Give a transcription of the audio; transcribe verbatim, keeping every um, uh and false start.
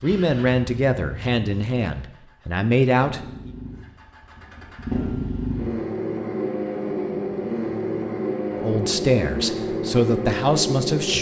Three men ran together, hand in hand, and I made out old stairs, so that the house must have